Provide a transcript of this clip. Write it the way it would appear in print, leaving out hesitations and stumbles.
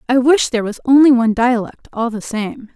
I wish there was only one dialect all the same.